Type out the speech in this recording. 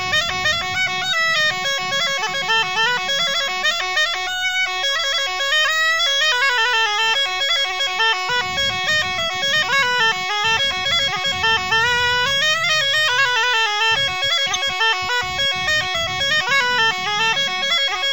(no speech)